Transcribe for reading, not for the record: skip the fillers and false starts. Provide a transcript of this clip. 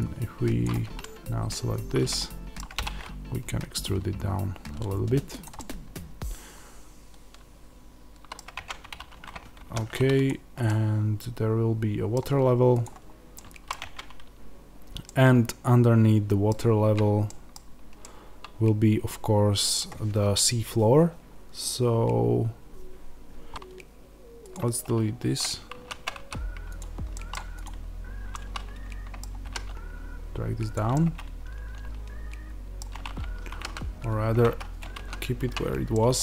if we now select this, we can extrude it down a little bit. Okay, and there will be a water level, and underneath the water level will be, of course, the sea floor. So let's delete this, drag this down, or rather keep it where it was.